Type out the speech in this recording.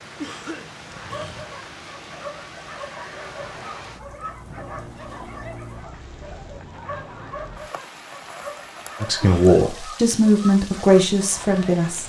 Mexican War. This movement of gracious friendliness.